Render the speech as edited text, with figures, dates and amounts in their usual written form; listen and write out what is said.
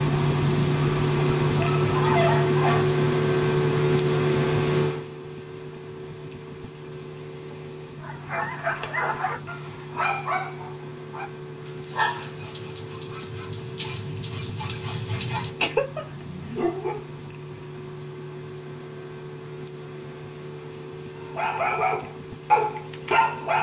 (no speech)